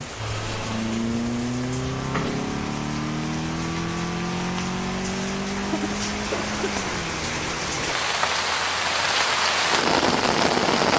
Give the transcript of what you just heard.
(no speech)